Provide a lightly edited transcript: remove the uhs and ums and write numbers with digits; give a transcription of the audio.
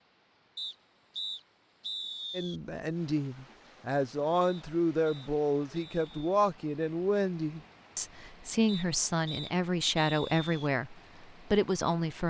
And mending. As on through their bowls he kept walking and wending, seeing her son in every shadow everywhere, but it was only for